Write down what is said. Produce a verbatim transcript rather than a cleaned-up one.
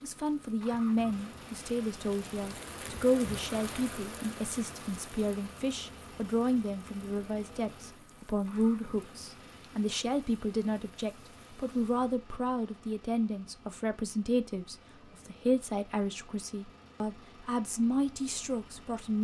It's fun for the young men, this tale is told here, to go with the Shell people and assist in spearing fish or drawing them from the river's depths upon rude hooks. And the Shell people did not object, but were rather proud of the attendance of representatives of the hillside aristocracy. Ab's mighty strokes brought him